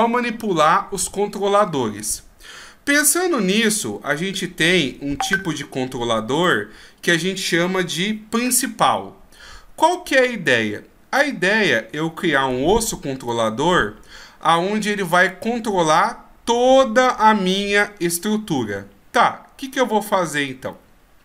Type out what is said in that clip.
ao manipular os controladores. Pensando nisso, a gente tem um tipo de controlador que a gente chama de principal. Qual que é a ideia? A ideia é eu criar um osso controlador onde ele vai controlar toda a minha estrutura. Tá, o que eu vou fazer então?